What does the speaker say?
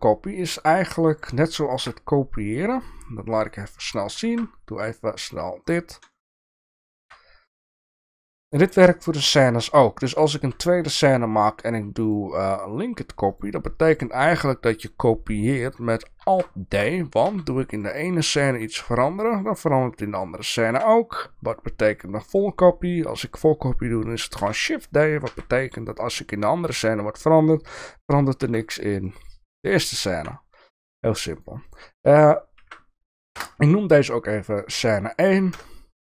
copy is eigenlijk net zoals het kopiëren. Dat laat ik even snel zien. Doe even snel dit. En dit werkt voor de scènes ook. Dus als ik een tweede scène maak en ik doe linked copy, dat betekent eigenlijk dat je kopieert met Alt-D. Want doe ik in de ene scène iets veranderen, dan verandert het in de andere scène ook. Wat betekent een full copy? Als ik full copy doe, dan is het gewoon Shift-D. Wat betekent dat als ik in de andere scène wat verandert, verandert er niks in de eerste scène. Heel simpel. Ik noem deze ook even scène 1.